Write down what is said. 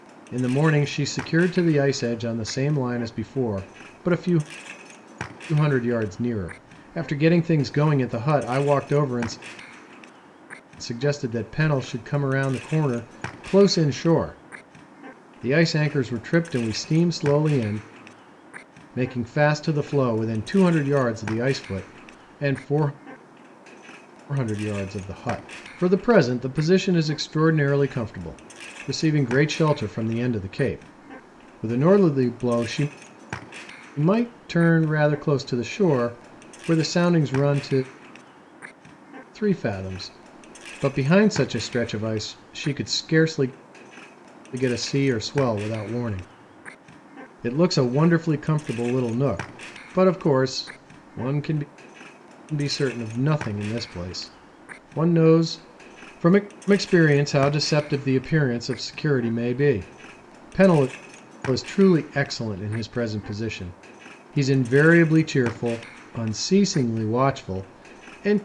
In the morning, she secured to the ice edge on the same line as before, but a few hundred yards nearer. After getting things going at the hut, I walked over and suggested that Pennell should come around the corner close inshore. The ice anchors were tripped and we steamed slowly in, making fast to the floe within 200 yards of the ice foot and 400 yards of the hut. For the present, the position is extraordinarily comfortable, receiving great shelter from the end of the cape. With a northerly blow, she might turn rather close to the shore, where the soundings run to 3 fathoms, but behind such a stretch of ice she could scarcely get a sea or swell without warning. It looks a wonderfully comfortable little nook, but of course one can be certain of nothing in this place. One knows from experience how deceptive the appearance of security may be. Pennell was truly excellent in his present position. He's invariably cheerful, unceasingly watchful, and